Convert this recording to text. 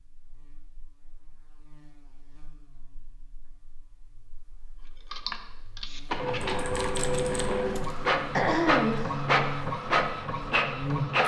(no speech)